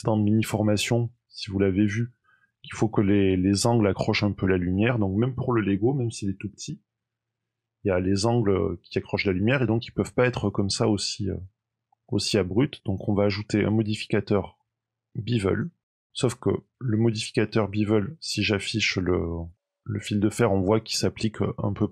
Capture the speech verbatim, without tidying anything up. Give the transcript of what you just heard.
dans mini formation, si vous l'avez vu, il faut que les, les angles accrochent un peu la lumière, donc même pour le Lego, même s'il est tout petit, il y a les angles qui accrochent la lumière, et donc ils peuvent pas être comme ça aussi, euh, aussi abrupts, donc on va ajouter un modificateur bevel, sauf que le modificateur bevel, si j'affiche le, le fil de fer, on voit qu'il s'applique un peu